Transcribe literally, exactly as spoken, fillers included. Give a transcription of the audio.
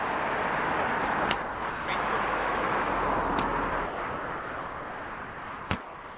(no speech)